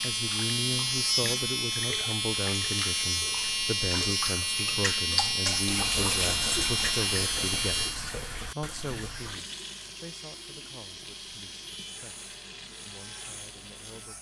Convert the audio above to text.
As he drew near, he saw that it was in a tumble-down condition. The bamboo fence was broken, and weeds and grass pushed their way through the gaps. Not so with the youth. They sought for the columns which police could protect. On one side, in the orb of